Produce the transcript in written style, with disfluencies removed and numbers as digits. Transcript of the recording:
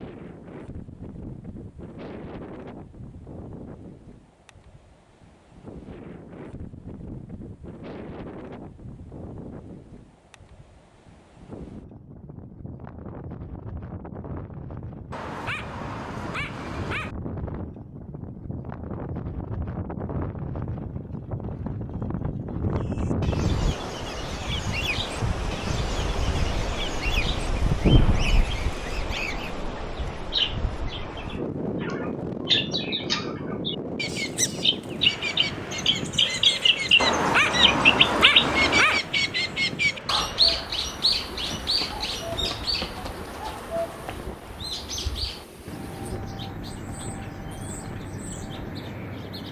(no speech)